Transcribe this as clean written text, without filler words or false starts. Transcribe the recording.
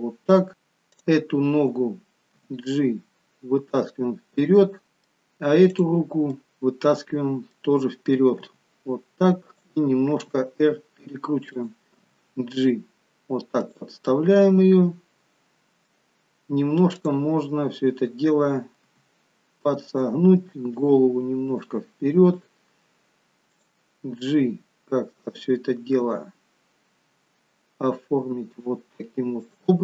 Вот так. Эту ногу G вытаскиваем вперед, а эту руку вытаскиваем тоже вперед. Вот так. И немножко R перекручиваем. G. Вот так подставляем ее. Немножко можно все это дело подсогнуть, голову немножко вперед. G. Как-то все это дело оформить вот таким вот образом.